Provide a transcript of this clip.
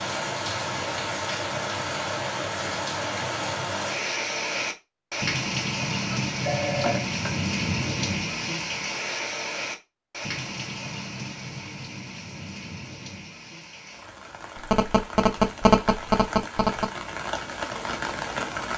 (no speech)